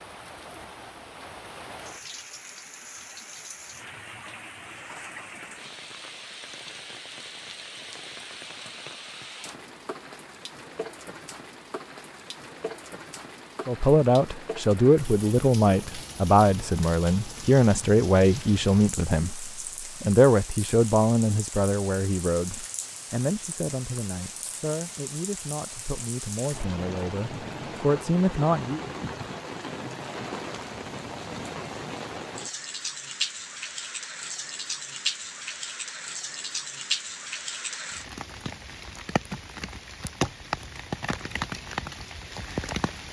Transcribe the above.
Well, pull it out, shall do it with little might. Abide, said Merlin, here in a straight way ye shall meet with him. And therewith he showed Balin and his brother where he rode. And then she said unto the knight, Sir, it needeth not to put me to more pain or labour, for it seemeth not you.